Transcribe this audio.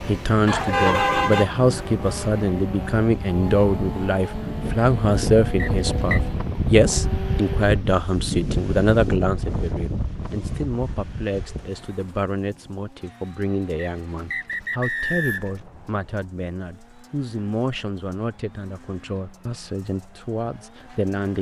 He turned to go, but the housekeeper, suddenly becoming endowed with life, flung herself in his path. "Yes?" inquired Durham, sitting with another glance at Beryl, and still more perplexed as to the baronet's motive for bringing the young man. "How terrible," muttered Bernard, whose emotions were not yet under control. Passage and towards the landing.